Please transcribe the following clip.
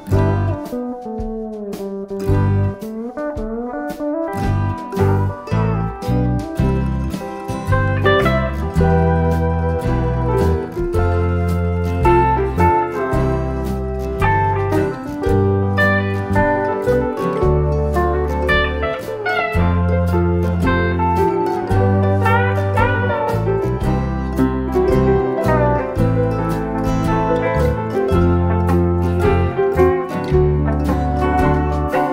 (no speech)